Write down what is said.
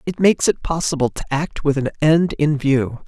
It makes it possible to act with an end in view.